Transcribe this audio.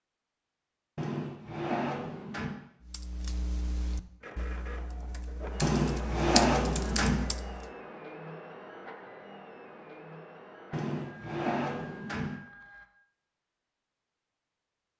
(no speech)